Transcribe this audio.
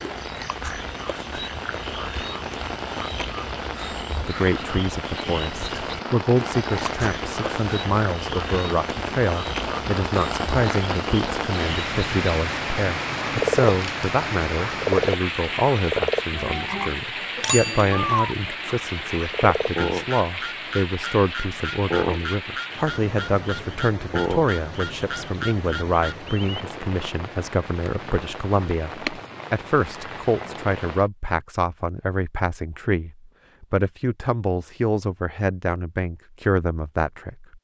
The great trees of the forest. Where gold seekers tramped 600 miles over a rocky trail, it is not surprising that boots commanded $50 a pair. But so, for that matter, were illegal all his actions on this journey. Yet by an odd inconsistency of fact against law, they restored peace and order on the river. Hardly had Douglas returned to Victoria when ships from England arrived bringing his commission as governor of British Columbia. At first, colts tried to rub packs off on every passing tree, but a few tumbles heels over head down a bank cure them of that trick.